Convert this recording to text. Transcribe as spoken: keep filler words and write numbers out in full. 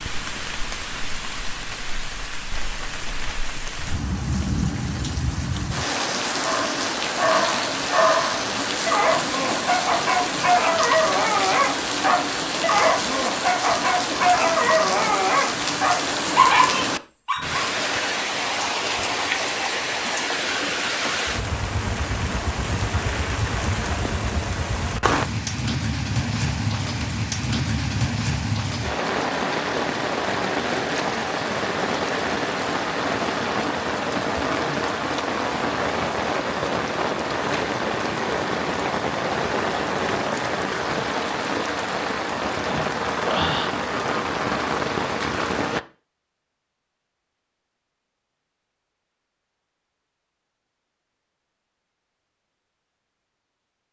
(no speech)